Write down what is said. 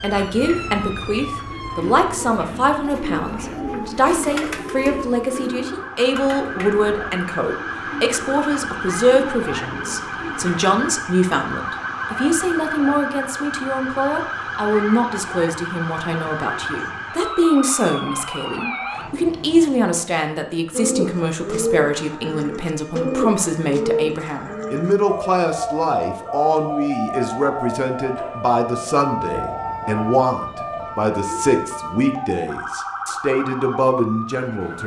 and I give and bequeath the like sum of £500 to Die Safe free of legacy duty, Abel, Woodward and Co., exporters of preserved provisions, St John's, Newfoundland. If you say nothing more against me to your employer, I will not disclose to him what I know about you. That being so, Miss Cayley, we can easily understand that the existing commercial prosperity of England depends upon the promises made to Abraham. In middle-class life, ennui is represented by the Sunday and want by the 6 weekdays, stated above in general terms.